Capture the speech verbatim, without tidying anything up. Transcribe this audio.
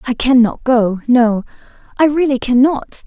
I cannot go, no, I really cannot.